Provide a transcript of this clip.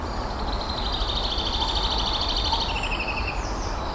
(no speech)